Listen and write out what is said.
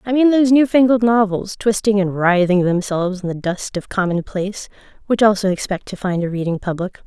I mean those newfangled novels, twisting and writhing themselves in the dust of commonplace, which also expect to find a reading public.